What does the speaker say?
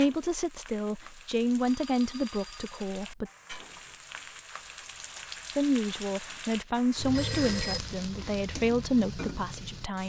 Unable to sit still, Jane went again to the brook to call, but than usual, and had found so much to interest them that they had failed to note the passage of time.